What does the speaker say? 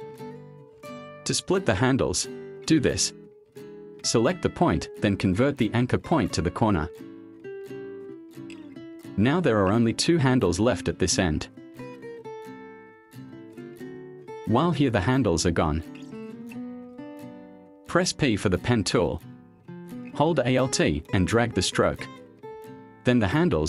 To split the handles, do this. Select the point, then convert the anchor point to the corner. Now there are only 2 handles left at this end. While here the handles are gone, press P for the pen tool. Hold Alt and drag the stroke. Then the handles